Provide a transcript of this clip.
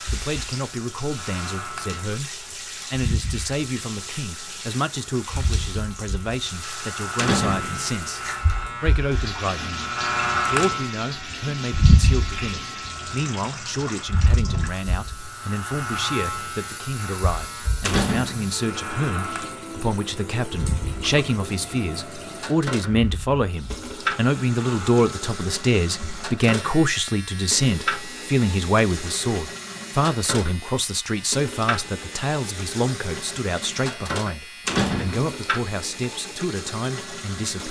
The pledge cannot be recalled, damsel, said Herne, and it is to save you from the king, as much as to accomplish his own preservation, that your grandsire consents. Break it open, cried Henry. For aught we know, Herne may be concealed within it. Meanwhile, Shoreditch and Paddington ran out and informed Bouchier that the king had arrived and was mounting in search of Herne, upon which the captain, shaking off his fears, ordered his men to follow him, and opening the little door at the top of the stairs, began cautiously to descend, feeling his way with his sword. Father saw him cross the street so fast that the tails of his long coat stood out straight behind, then go up the courthouse steps 2 at a time and disappear.